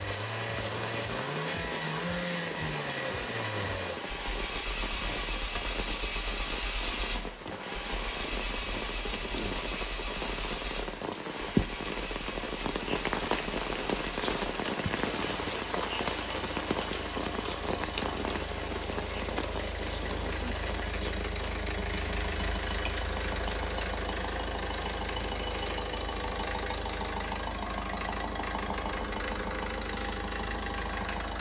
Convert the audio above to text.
(no speech)